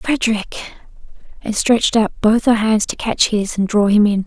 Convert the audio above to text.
Frederick! And stretched out both her hands to catch his and draw him in.